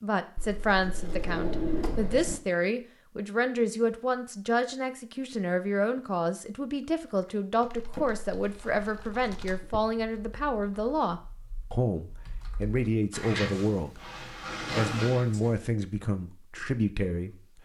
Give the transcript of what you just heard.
"But," said Franz the Count, "with this theory, which renders you at once judge and executioner of your own cause, it would be difficult to adopt a course that would forever prevent your falling under the power of the law." Home and radiates over the world. As more and more things become tributary